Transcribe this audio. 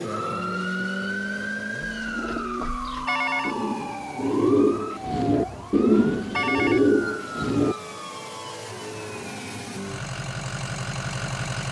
(no speech)